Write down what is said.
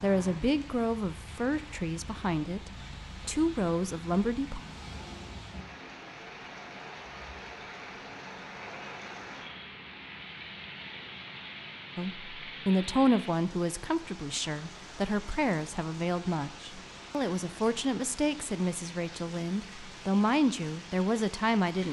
There is a big grove of fir trees behind it, 2 rows of lumber depots. In the tone of one who is comfortably sure that her prayers have availed much. Well, it was a fortunate mistake, said Mrs. Rachel Lynde, though mind you, there was a time I didn't